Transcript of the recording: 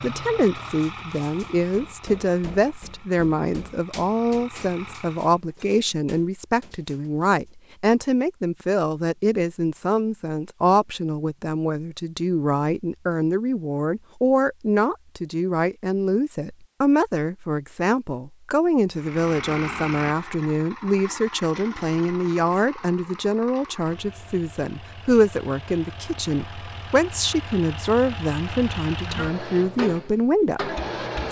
The tendency, then, is to divest their minds of all sense of obligation in respect to doing right, and to make them feel that it is in some sense optional with them whether to do right and earn the reward, or not to do right and lose it. A mother, for example, going into the village on a summer afternoon, leaves her children playing in the yard under the general charge of Susan, who is at work in the kitchen, whence she can observe them from time to time through the open window.